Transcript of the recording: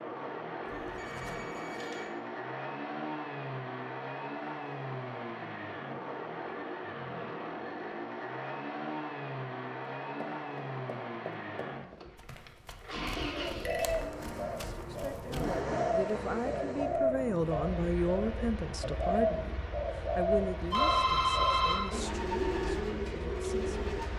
That if I can be prevailed on by your repentance to pardon me, I will at least insist on the street as soon as it ceases.